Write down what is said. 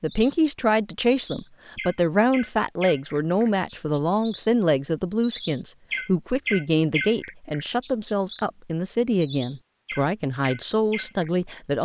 The Pinkies tried to chase them, but their round, fat legs were no match for the long, thin legs of the Blueskins, who quickly gained the gate and shut themselves up in the city again. For I can hide so snugly that